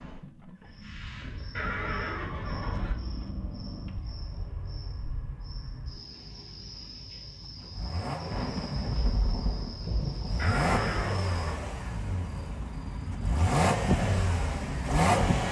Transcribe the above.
(no speech)